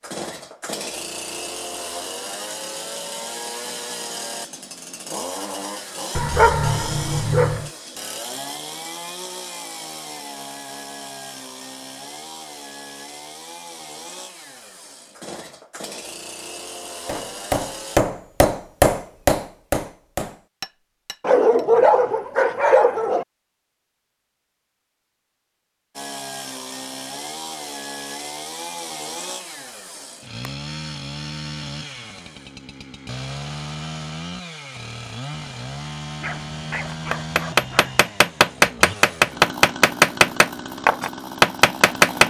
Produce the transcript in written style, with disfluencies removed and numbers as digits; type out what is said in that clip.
(no speech)